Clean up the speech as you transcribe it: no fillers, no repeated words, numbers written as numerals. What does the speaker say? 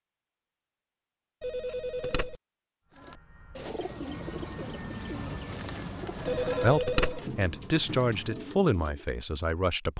Well, and discharged it full in my face as I rushed upon